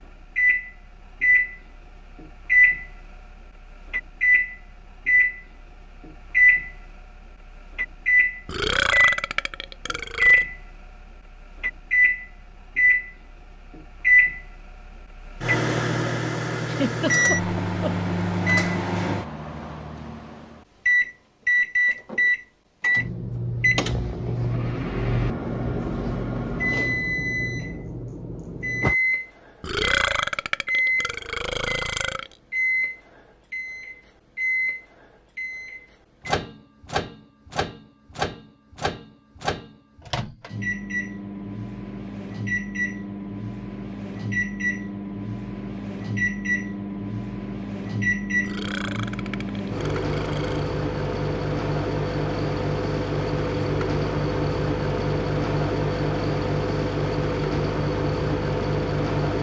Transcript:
(no speech)